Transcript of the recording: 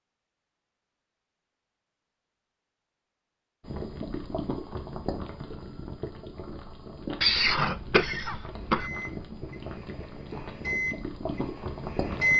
(no speech)